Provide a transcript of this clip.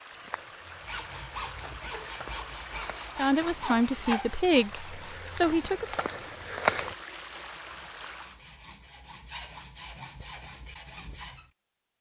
found it was time to feed the pig, so he took